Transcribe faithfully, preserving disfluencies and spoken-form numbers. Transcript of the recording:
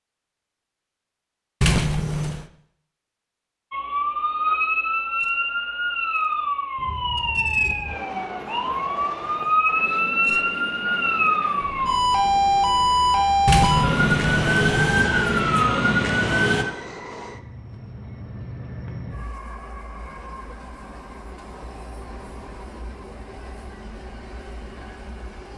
(no speech)